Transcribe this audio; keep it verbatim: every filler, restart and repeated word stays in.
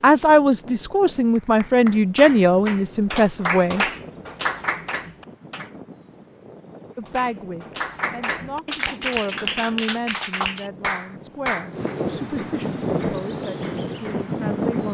As I was discoursing with my friend Eugenio in this impressive way, the Bagwig had knocked at the door of the family mansion in Red Lion Square. Superstition supposed that he was a friendly,